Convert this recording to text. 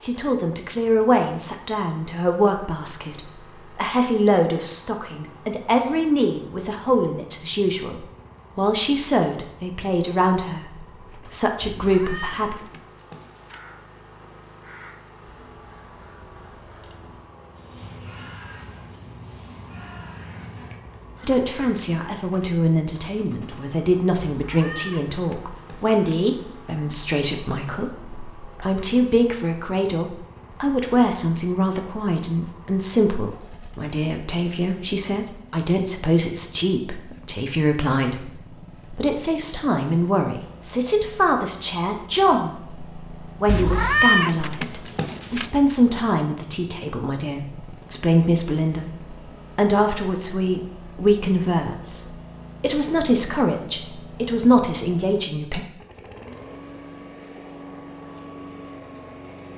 She told them to clear away and sat down into her work-basket, a heavy load of stocking and every knee with a hole in it as usual. While she sewed, they played around her. Such a group of happy... I don't fancy I ever went to an entertainment where they did nothing but drink tea and talk. Wendy, remonstrated Michael, I'm too big for a cradle. I would wear something rather quiet and simple. My dear Octavia, she said. I don't suppose it's cheap, Octavia replied. But it saves time and worry. Sit in Father's chair, John. Wendy was scandalised. We spend some time at the tea table, my dear, explained Miss Belinda. And afterwards we converse. It was not his courage. It was not his engaging appearance.